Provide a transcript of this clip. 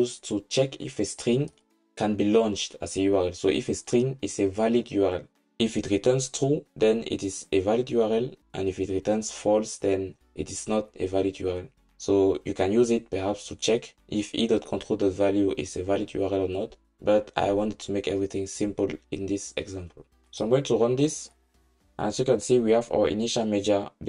to check if a string can be launched as a URL. So if a string is a valid URL, if it returns true, then it is a valid URL, and if it returns false, then it is not a valid URL. So you can use it perhaps to check if e.control.value is a valid URL or not, but I wanted to make everything simple in this example. So I'm going to run this. As you can see, we have our initial measure